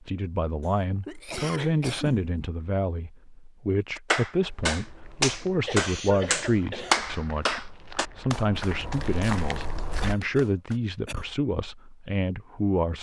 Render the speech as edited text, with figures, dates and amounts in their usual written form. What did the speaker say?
Defeated by the lion, Tarzan descended into the valley, which, at this point, was forested with large trees. So much. Sometimes they're stupid animals, and I'm sure that these that pursue us, and who are